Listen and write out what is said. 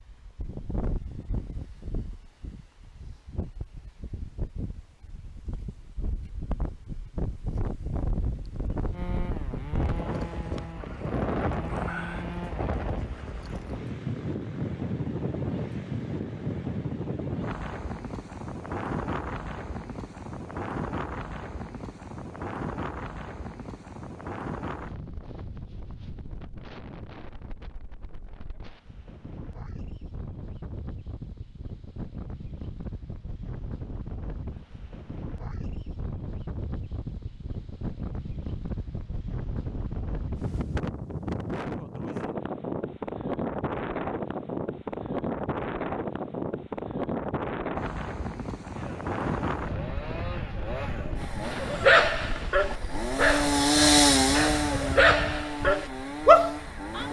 (no speech)